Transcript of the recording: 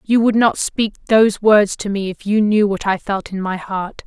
You would not speak those words to me if you knew what I felt in my heart.